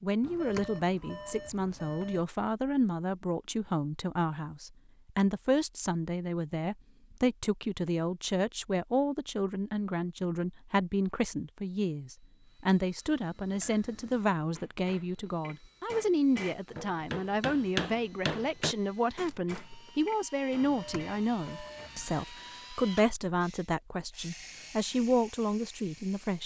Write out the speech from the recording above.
When you were a little baby, 6 months old, your father and mother brought you home to our house, and the first Sunday they were there, they took you to the old church where all the children and grandchildren had been christened for years, and they stood up and assented to the vows that gave you to God. I was in India at the time, and I've only a vague recollection of what happened. He was very naughty, I know. Self could best have answered that question as she walked along the street in the fresh